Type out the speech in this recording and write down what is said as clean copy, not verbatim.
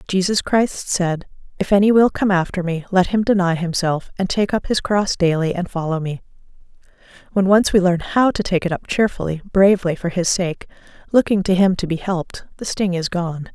Jesus Christ said, "If any will come after me, let him deny himself and take up his cross daily and follow me." When once we learn how to take it up cheerfully, bravely for his sake, looking to him to be helped, the sting is gone.